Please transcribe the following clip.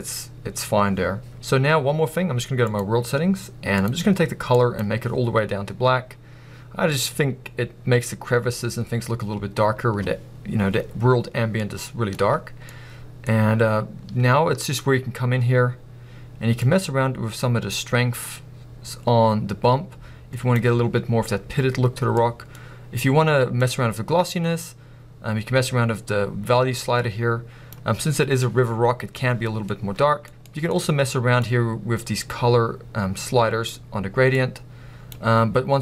it's fine there. So now one more thing, I'm just gonna go to my world settings and I'm just gonna take the color and make it all the way down to black. I just think it makes the crevices and things look a little bit darker, and the world ambient is really dark. And now it's just where you can come in here and you can mess around with some of the strength on the bump if you want to get a little bit more of that pitted look to the rock. If you want to mess around with the glossiness, you can mess around with the value slider here. Since it is a river rock, it can be a little bit more dark. You can also mess around here with these color sliders on the gradient. But once